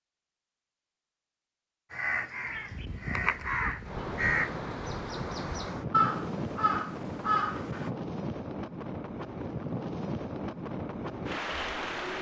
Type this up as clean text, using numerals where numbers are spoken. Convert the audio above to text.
(no speech)